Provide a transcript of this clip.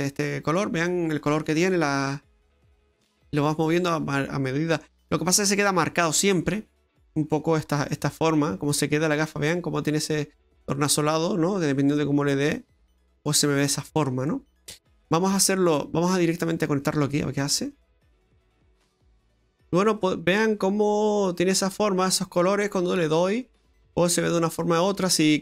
este color. Vean el color que tiene. Lo vas moviendo a medida. Lo que pasa es que se queda marcado siempre. Un poco esta forma. Como se queda la gafa. Vean cómo tiene ese tornasolado, ¿no? Que dependiendo de cómo le dé, pues se me ve esa forma, ¿no? Vamos a hacerlo. Vamos a directamente conectarlo aquí. A ver qué hace. Bueno, pues vean cómo tiene esa forma, esos colores. Cuando le doy, pues se ve de una forma u otra. Si